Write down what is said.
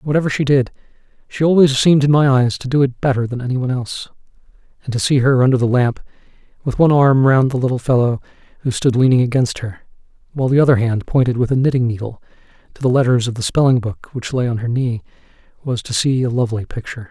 Whatever she did, she always seemed in my eyes to do it better than anyone else. And to see her under the lamp, with one arm round the little fellow who stood leaning against her, while the other hand pointed with a knitting needle to the letters of the spelling book which lay on her knee, was to see a lovely picture.